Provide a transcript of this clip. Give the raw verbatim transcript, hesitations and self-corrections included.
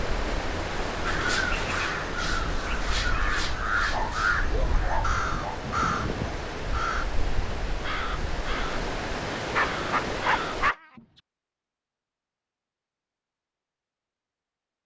(no speech)